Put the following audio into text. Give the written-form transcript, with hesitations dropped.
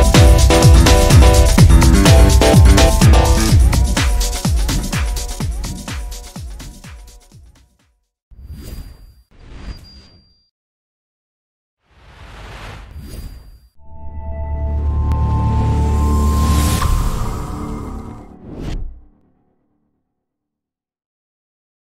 (no speech)